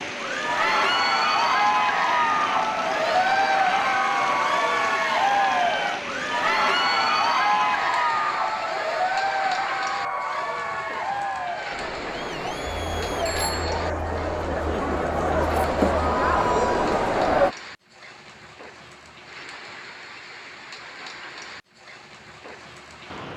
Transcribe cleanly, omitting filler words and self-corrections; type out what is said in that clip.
(no speech)